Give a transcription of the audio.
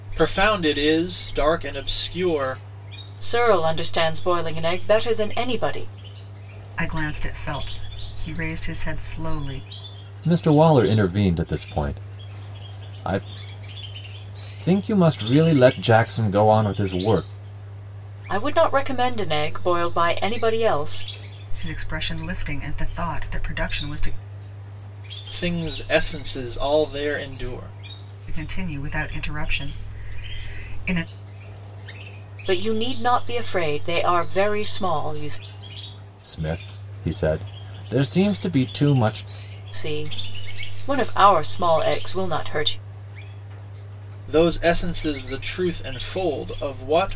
Profound it is, dark and obscure. Searle understands boiling an egg better than anybody. I glanced at Phelps. He raised his head slowly. Mr. Waller intervened at this point. I think you must really let Jackson go on with his work. I would not recommend an egg boiled by anybody else. His expression lifting at the thought that production was to... Things' essences all there endure. To continue without interruption. But you need not be afraid. They are very small, you see. Smith, he said, there seems to be too much... See, one of our small eggs will not hurt you. Those essences the truth enfold of what